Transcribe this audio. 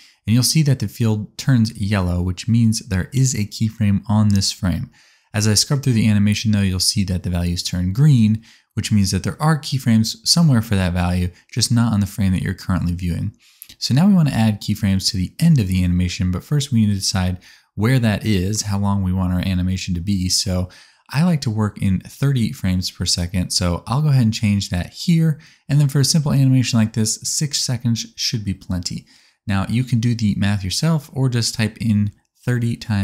And you'll see that the field turns yellow, which means there is a keyframe on this frame. As I scrub through the animation though, you'll see that the values turn green, which means that there are keyframes somewhere for that value, just not on the frame that you're currently viewing. So now we want to add keyframes to the end of the animation, but first we need to decide where that is, how long we want our animation to be. So I like to work in 30 frames per second, so I'll go ahead and change that here. And then for a simple animation like this, 6 seconds should be plenty. Now you can do the math yourself or just type in 30 times